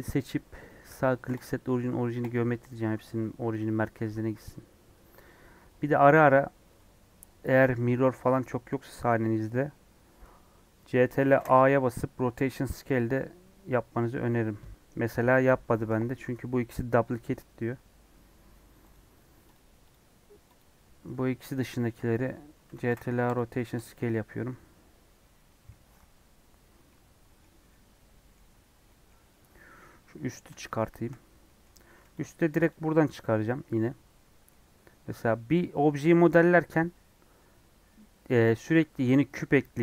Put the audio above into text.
seçip sağ click set orijini geometri diyeceğim. Hepsinin orijini merkezlerine gitsin. Bir de ara ara eğer mirror falan çok yoksa sahnenizde CTRL A'ya basıp rotation scale'de yapmanızı öneririm. Mesela yapmadı bende çünkü bu ikisi duplicated diyor. Bu ikisi dışındakileri CTRL A rotation scale yapıyorum. Şu üstü çıkartayım. Üstte direkt buradan çıkaracağım yine. Mesela bir objeyi modellerken sürekli yeni küp ekleyip